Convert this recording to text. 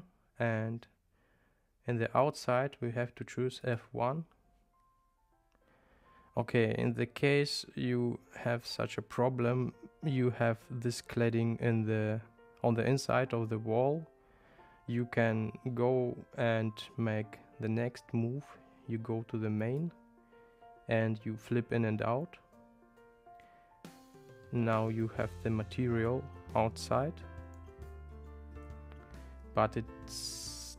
and in the outside we have to choose F1. Okay, in the case you have such a problem, you have this cladding on the inside of the wall. You can go and make the next move. You go to the main and you flip in and out. Now you have the material outside, but it's